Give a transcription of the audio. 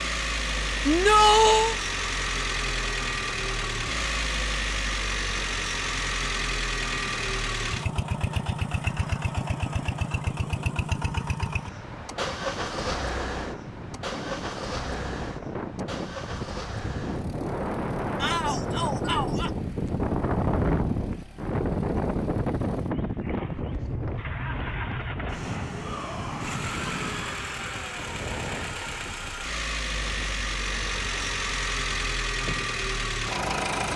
No!